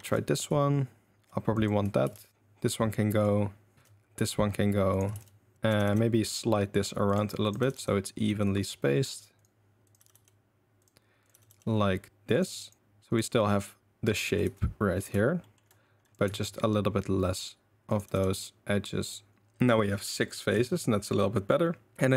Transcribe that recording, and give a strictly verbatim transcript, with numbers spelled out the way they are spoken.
try this one. I'll probably want that. This one can go. This one can go. Uh, maybe slide this around a little bit so it's evenly spaced. Like this. So we still have the shape right here, but just a little bit less of those edges. Now we have six faces, and that's a little bit better. And